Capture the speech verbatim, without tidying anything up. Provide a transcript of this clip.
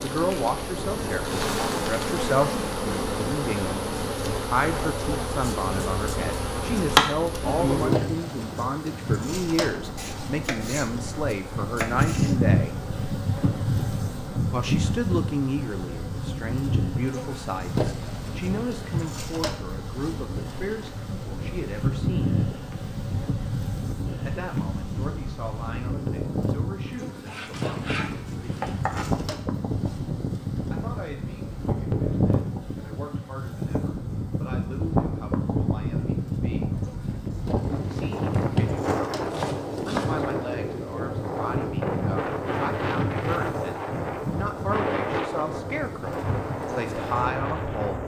The girl washed herself carefully, dressed herself in clean gingham, tied her pink sunbonnet on her head. She has held all the munchkins in bondage for many years, making them slave for her night and day. While she stood looking eagerly at the strange and beautiful sights, she noticed coming toward her a group of the fairest people she had ever seen. At that moment, Dorothy saw lying on the table silver shoes. I thought I had beaten the wicked witch then, and I worked harder than ever, but I little knew how cruel my enemy could be. See, continued Dorothy, running by my legs and arms and body being up, I found her that not far away she saw a scarecrow placed high on a pole